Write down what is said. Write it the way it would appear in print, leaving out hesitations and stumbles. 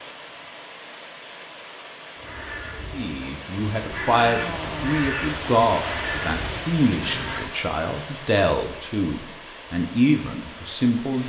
You had acquired a degree of regard for that foolish little child, Adele, too, and even for simple